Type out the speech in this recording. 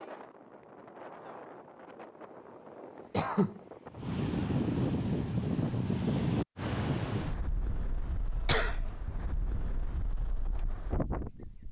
(no speech)